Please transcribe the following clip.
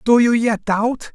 Do you yet doubt?